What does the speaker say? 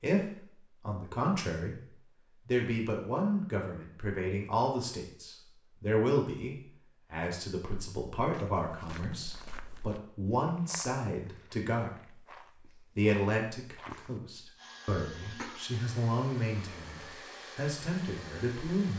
If, on the contrary, there be but one government pervading all the states, there will be, as to the principal part of our commerce, but one side to guard, the Atlantic coast. She has long maintained has tempted her to plume